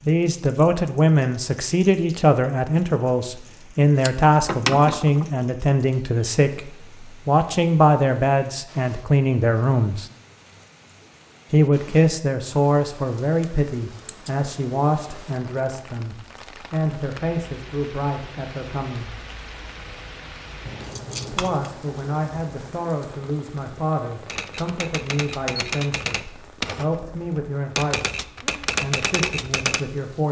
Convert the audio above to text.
These devoted women succeeded each other at intervals in their task of washing and attending to the sick, watching by their beds and cleaning their rooms. He would kiss their sores for very pity as she washed and dressed them, and their faces grew bright at her coming. What, who when I had the sorrow to lose my father, comforted me by your friendship, helped me with your advice, and assisted me with your fortune.